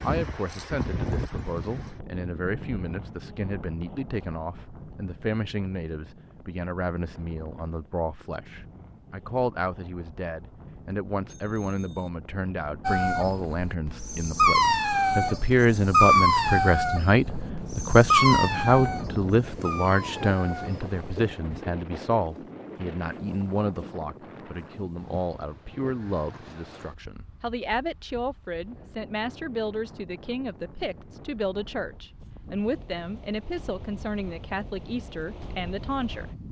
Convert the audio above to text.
I of course assented to this proposal, and in a very few minutes the skin had been neatly taken off, and the famishing natives began a ravenous meal on the raw flesh. I called out that he was dead, and at once everyone in the boma turned out, bringing all the lanterns in the place. As the piers and abutments progressed in height, the question of how to lift the large stones into their positions had to be solved. He had not eaten one of the flock, but had killed them all out of pure love of destruction. How the abbot Ceolfrid sent master builders to the king of the Picts to build a church, and with them an epistle concerning the Catholic Easter and the tonsure.